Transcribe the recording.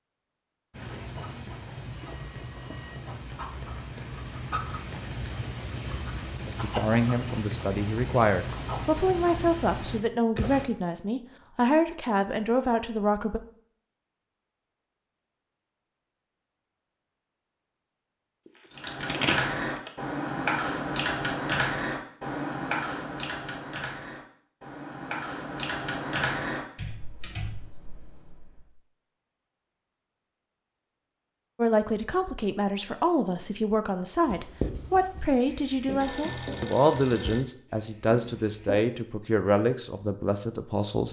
Debarring him from the study he required. Muffling myself up so that no one could recognize me, I hired a cab and drove out to the Rocker. We're likely to complicate matters for all of us if you work on the side. What, pray, did you do last night? With all diligence, as he does to this day, to procure relics of the blessed apostles